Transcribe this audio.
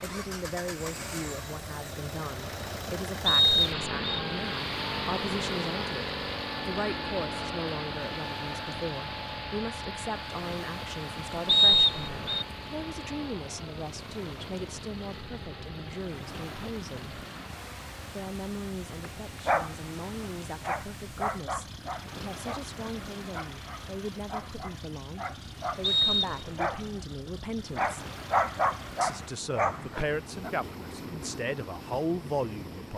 admitting the very worst view of what has been done. It is a fact we must act on now. Our position is altered. The right course is no longer relevant as before. We must accept our own actions and start afresh from them. There was a dreaminess in the rest too, which made it still more perfect and luxurious to repose in. There are memories and affections and longings after perfect goodness. They have such a strong hold on me. They would never quit me for long. They would come back and be pain to me, repentance. This is to serve the parents and governors instead of a whole volume of